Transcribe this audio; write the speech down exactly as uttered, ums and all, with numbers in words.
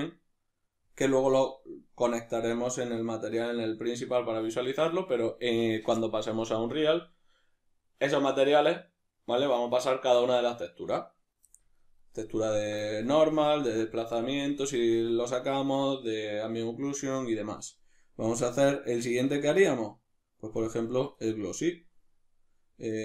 que luego lo conectaremos en el material, en el principal para visualizarlo, pero eh, cuando pasemos a Unreal, esos materiales, ¿vale? Vamos a pasar cada una de las texturas. Textura de normal, de desplazamiento, si lo sacamos, de ambient occlusion y demás. Vamos a hacer el siguiente que haríamos. Pues por ejemplo, el glossy. Eh,